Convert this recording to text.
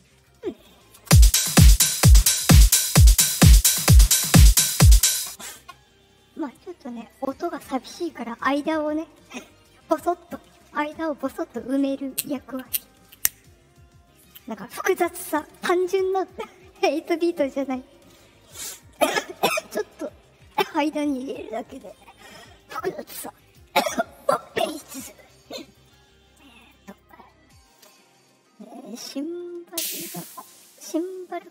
まあちょっとね、音が寂しいから間をね、間をボソッと埋める役割。なんか複雑さ、単純な8ビートじゃない。ちょっと間に入れるだけで複雑さを演出する。シンバル